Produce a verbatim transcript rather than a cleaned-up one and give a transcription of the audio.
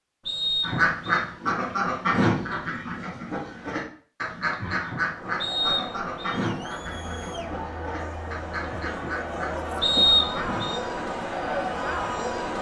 (no speech)